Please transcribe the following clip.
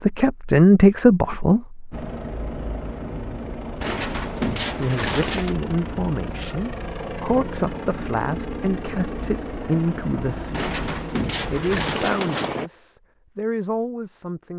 The captain takes a bottle. He has written the information, corks up the flask, and casts it into the sea. It is boundless. There is always something